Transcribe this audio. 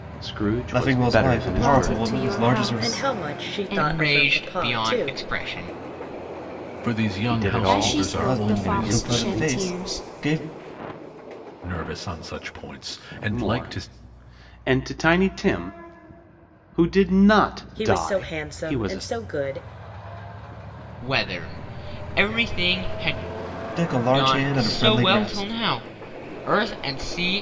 Scrooge was better than his powerful woman as large as her. And how much she thought enraged beyond expression. For these young householders are shed tears. Nervous on such points, and like to... And to Tiny Tim, who did not die. He was so handsome and so good. Weather. Everything had gone so well till now. Earth and sea